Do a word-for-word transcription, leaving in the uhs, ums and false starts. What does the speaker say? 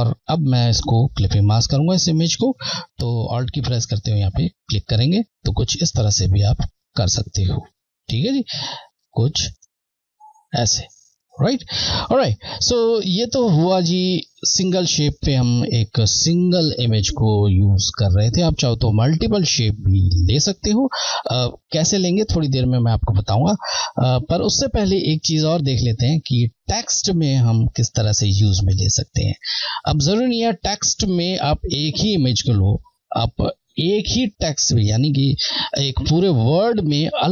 और अब मैं इसको क्लिपिंग मास्क करूंगा इस इमेज को, तो ऑल्ट की प्रेस करते हुए यहाँ पे क्लिक करेंगे तो कुछ इस तरह से भी आप कर सकते हो। ठीक है जी, कुछ ऐसे, राइट। ऑलराइट, सो ये तो हुआ जी सिंगल शेप पे हम एक सिंगल इमेज को यूज कर रहे थे। आप चाहो तो मल्टीपल शेप भी ले सकते हो, आ, कैसे लेंगे थोड़ी देर में मैं आपको बताऊंगा, आ, पर उससे पहले एक चीज और देख लेते हैं कि टेक्स्ट में हम किस तरह से यूज में ले सकते हैं। अब जरूरी नहीं है टेक्स्ट में आप एक ही इमेज को लो, आप एक ही टेक्स्ट में यानी कि एक पूरे वर्ड में